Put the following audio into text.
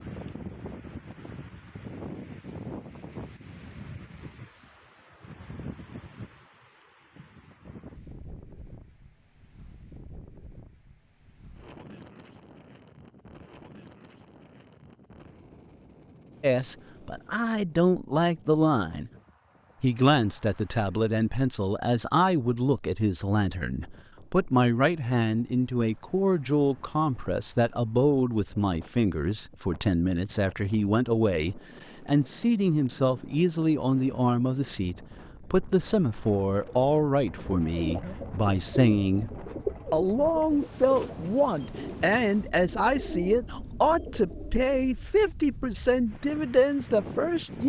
Yes, but I don't like the line. He glanced at the tablet and pencil as I would look at his lantern, put my right hand into a cordial compress that abode with my fingers for 10 minutes after he went away, and seating himself easily on the arm of the seat, put the semaphore all right for me by saying, "A long-felt want, and, as I see it, ought to pay 50% dividends the first year."